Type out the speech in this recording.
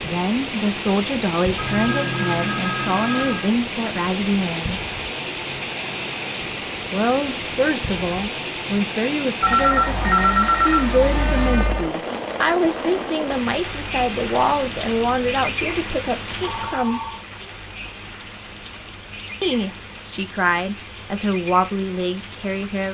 Then the soldier dolly turned his head and solemnly winked at Raggedy Ann. Well, first of all, when Fairy was covered with his hand, he enjoyed it immensely. I was visiting the mice inside the walls and wandered out here to pick up cake crumbs. Hey! She cried, as her wobbly legs carried her